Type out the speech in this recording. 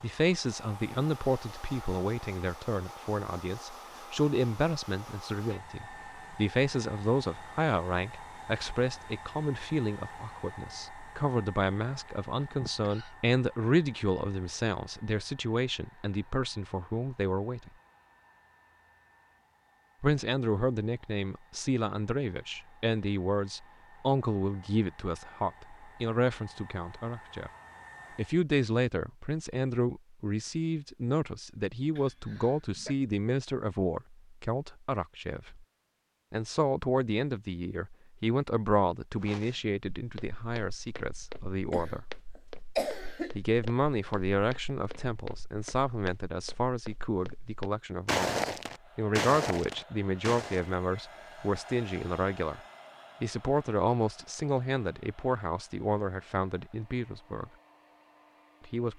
The faces of the unimportant people awaiting their turn for an audience showed embarrassment and servility. The faces of those of higher rank expressed a common feeling of awkwardness. Covered by a mask of unconcern and ridicule of themselves, their situation, and the person for whom they were waiting. Prince Andrew heard the nickname Sila Andreevich and the words, "Uncle will give it to us hot," in reference to Count Arakchev. A few days later, Prince Andrew received notice that he was to go to see the Minister of War, Count Arakchev. And so, toward the end of the year, he went abroad to be initiated into the higher secrets of the order. He gave money for the erection of temples and supplemented as far as he could the collection of laws, in regard to which the majority of members were stingy and irregular. He supported almost single-handed a poorhouse the order had founded in Petersburg. He was